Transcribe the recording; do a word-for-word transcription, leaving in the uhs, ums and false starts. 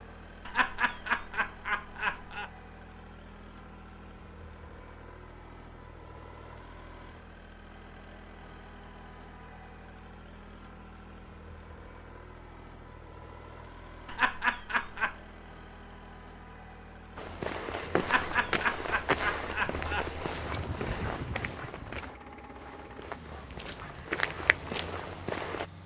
(no speech)